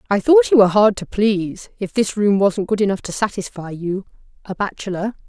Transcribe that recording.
I thought you were hard to please, if this room wasn't good enough to satisfy you. A bachelor.